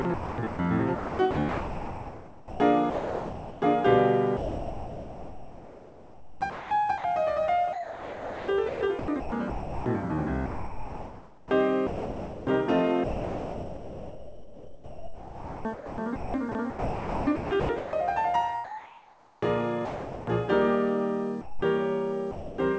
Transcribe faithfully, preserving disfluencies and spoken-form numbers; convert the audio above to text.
(no speech)